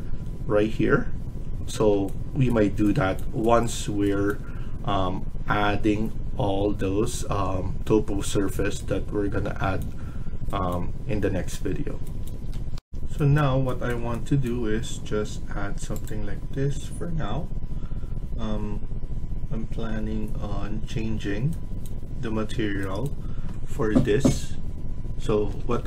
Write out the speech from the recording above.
right here. So we might do that once we're adding all those topo surface that we're gonna add in the next video. So now what I want to do is just add something like this for now. I'm planning on changing the material for this. So what